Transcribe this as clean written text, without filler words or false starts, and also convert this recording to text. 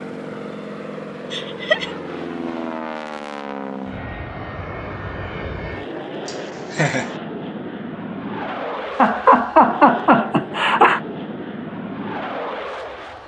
(no speech)